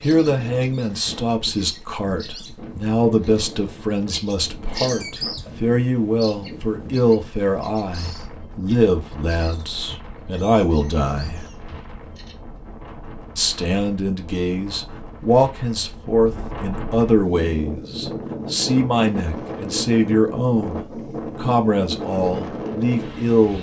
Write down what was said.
Here the hangman stops his cart. Now the best of friends must part. Fare you well, for ill fare I. Live, lads, and I will die. Stand and gaze, walk henceforth in other ways. See my neck and save your own. Comrades all, leave ill